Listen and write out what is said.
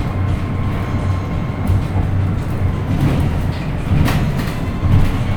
(no speech)